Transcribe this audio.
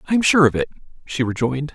I'm sure of it, she rejoined.